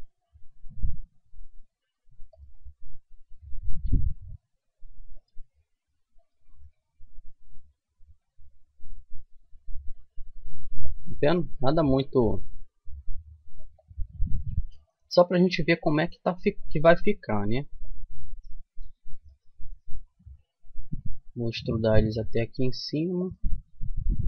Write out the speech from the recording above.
Vendo? Nada muito. Só pra gente ver como é que vai ficar, né? Vou estrudar eles até aqui em cima.